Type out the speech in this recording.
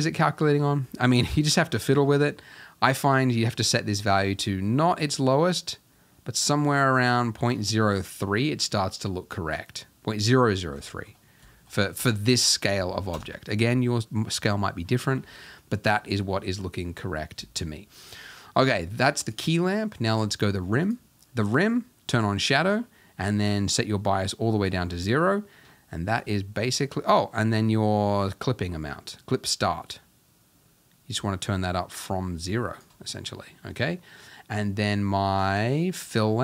is it calculating on? I mean, you just have to fiddle with it. I find you have to set this value to not its lowest, but somewhere around 0.03, it starts to look correct. 0.003 for this scale of object. Again, your scale might be different, but that is what is looking correct to me. Okay, that's the key lamp. Now let's go the rim. The rim, turn on shadow, and then set your bias all the way down to 0. And that is basically, and then your clipping amount, clip start. You just want to turn that up from 0, essentially, okay? And then my fill